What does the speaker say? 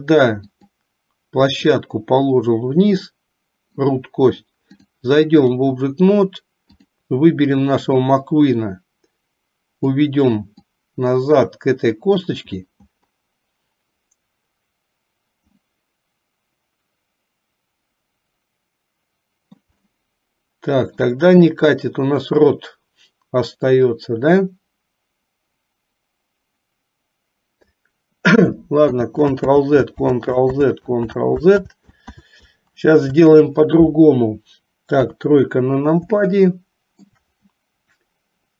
Когда площадку положим вниз, root кость, зайдем в Object Mode, выберем нашего McQueen, уведем назад к этой косточке. Так, тогда не катит, у нас рот остается, да? Ладно, Ctrl-Z, Ctrl-Z, Ctrl-Z. Сейчас сделаем по-другому. Так, тройка на нампаде.